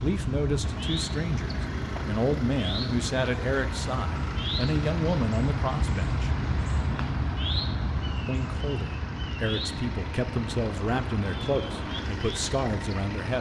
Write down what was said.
Leif noticed two strangers, an old man who sat at Eric's side and a young woman on the crossbench. Growing colder, Eric's people kept themselves wrapped in their cloaks and put scarves around their heads.